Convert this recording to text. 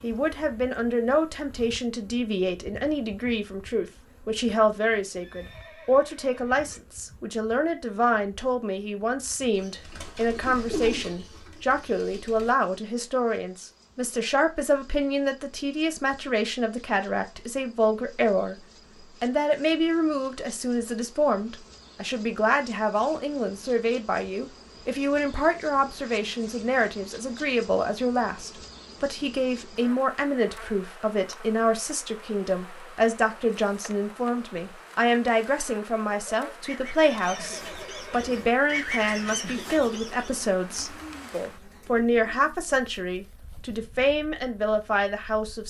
He would have been under no temptation to deviate in any degree from truth, which he held very sacred, or to take a license, which a learned divine told me he once seemed, in a conversation, jocularly to allow to historians. Mr. Sharp is of opinion that the tedious maturation of the cataract is a vulgar error, and that it may be removed as soon as it is formed. I should be glad to have all England surveyed by you, if you would impart your observations and narratives as agreeable as your last. But he gave a more eminent proof of it in our sister kingdom, as Dr. Johnson informed me. I am digressing from myself to the playhouse, but a barren plan must be filled with episodes. For near half a century, to defame and vilify the house of